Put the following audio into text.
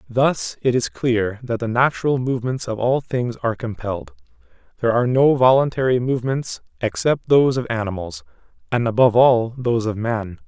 Thus, it is clear that the natural movements of all things are compelled. There are no voluntary movements except those of animals, and above all those of man.